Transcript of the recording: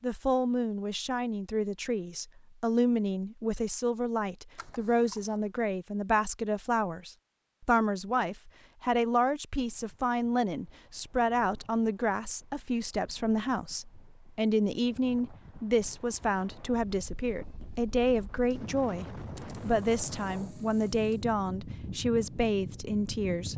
The full moon was shining through the trees, illumining with a silver light the roses on the grave and the basket of flowers. Farmer's wife had a large piece of fine linen spread out on the grass a few steps from the house, and in the evening this was found to have disappeared. A day of great joy, but this time when the day dawned she was bathed in tears.